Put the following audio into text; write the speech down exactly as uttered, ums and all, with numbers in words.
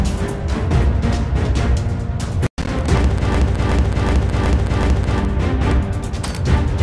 (no speech)